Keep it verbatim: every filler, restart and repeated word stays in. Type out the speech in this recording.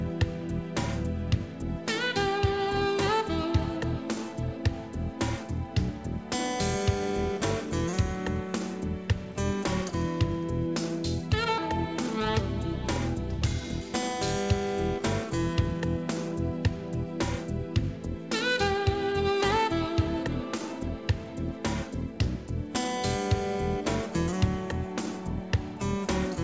(no speech)